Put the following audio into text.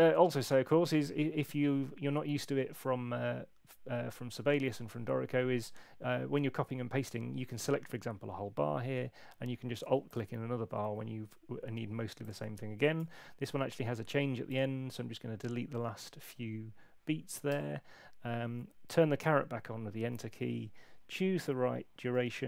also say, of course, is if you're not used to it from Sibelius and from Dorico, is when you're copying and pasting, you can select, for example, a whole bar here, and you can just alt-click in another bar when you need mostly the same thing again. This one actually has a change at the end, so I'm just going to delete the last few beats there. Turn the caret back on with the Enter key, choose the right duration.